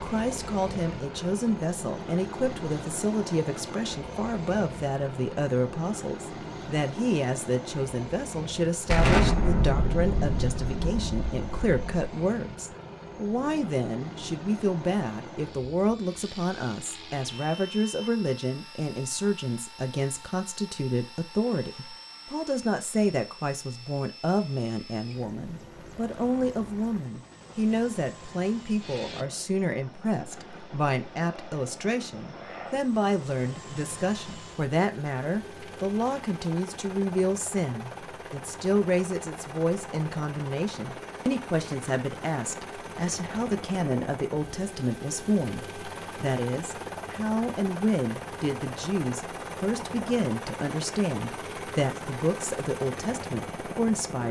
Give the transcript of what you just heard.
Christ called him a chosen vessel and equipped with a facility of expression far above that of the other apostles, that he, as the chosen vessel, should establish the doctrine of justification in clear-cut words. Why, then, should we feel bad if the world looks upon us as ravagers of religion and insurgents against constituted authority? Paul does not say that Christ was born of man and woman, but only of woman. He knows that plain people are sooner impressed by an apt illustration than by learned discussion. For that matter, the law continues to reveal sin. It still raises its voice in condemnation. Many questions have been asked as to how the canon of the Old Testament was formed. That is, how and when did the Jews first begin to understand that the books of the Old Testament were inspired